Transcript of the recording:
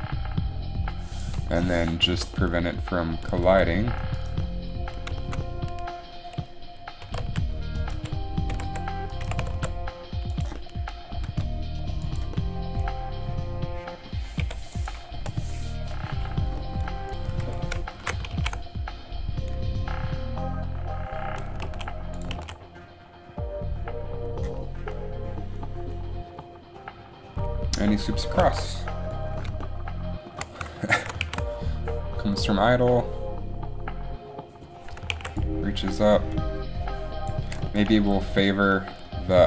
and then just prevent it from colliding. And he sweeps across. Comes from idle. Reaches up. Maybe we'll favor